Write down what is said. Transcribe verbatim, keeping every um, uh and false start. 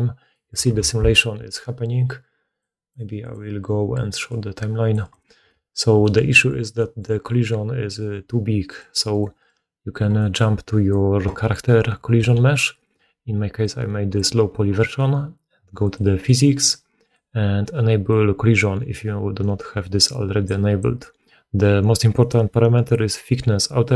You see the simulation is happening. Maybe I will go and show the timeline. So the issue is that the collision is uh, too big. So you can uh, jump to your character collision mesh. In my case, I made this low poly version. Go to the physics and enable collision if you do not have this already enabled. The most important parameter is thickness outer